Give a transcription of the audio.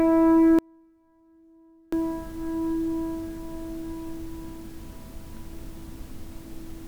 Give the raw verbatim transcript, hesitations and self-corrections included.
(no speech)